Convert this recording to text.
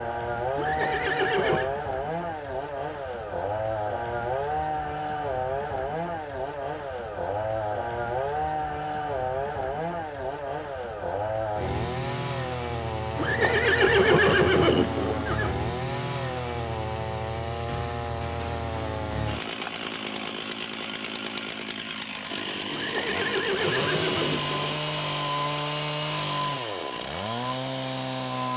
(no speech)